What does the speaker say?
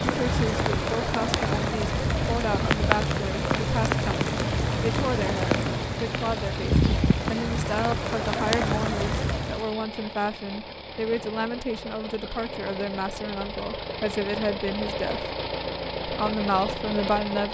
Researchers with full costume underneath poured out on the bachelor and cast counts. They tore their hair, they clawed their faces, and in the style of the hired mourners that were once in fashion, they raised a lamentation over the departure of their master and uncle, as if it had been his death. On the mouth from the